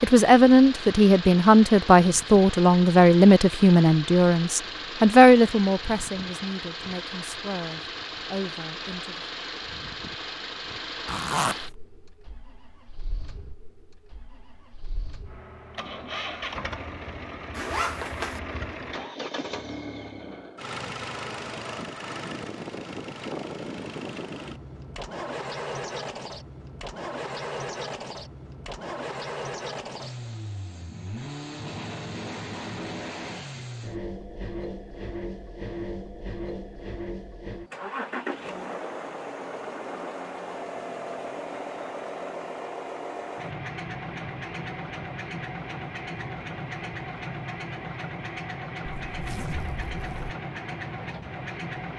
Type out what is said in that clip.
It was evident that he had been hunted by his thought along the very limit of human endurance, and very little more pressing was needed to make him swerve over into the...